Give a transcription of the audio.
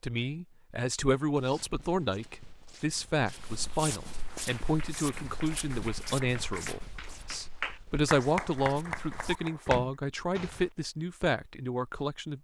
To me, as to everyone else but Thorndyke, this fact was final and pointed to a conclusion that was unanswerable. But as I walked along through the thickening fog, I tried to fit this new fact into our collection of